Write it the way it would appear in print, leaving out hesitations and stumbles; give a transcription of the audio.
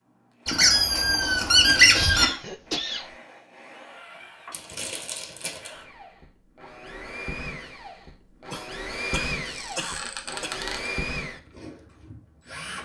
(no speech)